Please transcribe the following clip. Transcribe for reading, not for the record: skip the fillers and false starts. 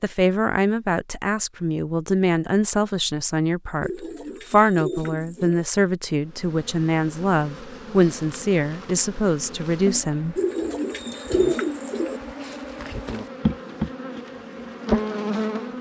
The favor I am about to ask from you will demand unselfishness on your part, far nobler than the servitude to which a man's love, when sincere, is supposed to reduce him.